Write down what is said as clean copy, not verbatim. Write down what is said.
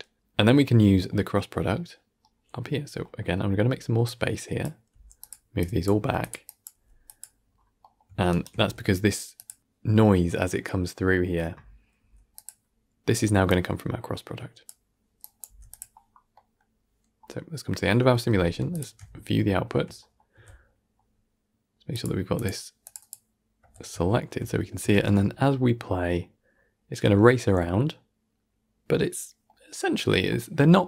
product. And then we can use the cross product up here. So again, I'm going to make some more space here, move these all back. And that's because this noise as it comes through here, this is now going to come from our cross product. So let's come to the end of our simulation. Let's view the outputs. Let's make sure that we've got this selected so we can see it. And then as we play, it's going to race around, but it's essentially, they're not